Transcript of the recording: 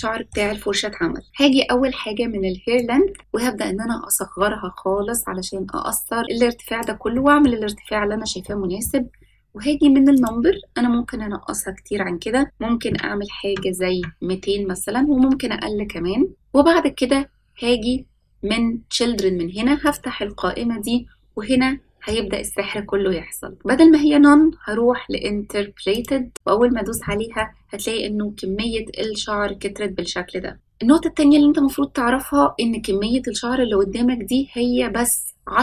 الشعر بتاع الفرشة اتعمل. هاجي اول حاجة من الهير لينث وهبدأ ان انا اصغرها خالص علشان اقصر الارتفاع ده كله واعمل الارتفاع اللي انا شايفاه مناسب. وهاجي من النمبر انا ممكن انقصها كتير عن كده، ممكن اعمل حاجة زي 200 مثلا وممكن اقل كمان. وبعد كده هاجي من children من هنا هفتح القائمة دي وهنا هيبدأ السحر كله يحصل. بدل ما هي none هروح لانتربريتد واول ما ادوس عليها هتلاقي انه كمية الشعر كترت بالشكل ده. النقطة التانية اللي انت مفروض تعرفها ان كمية الشعر اللي قدامك دي هي بس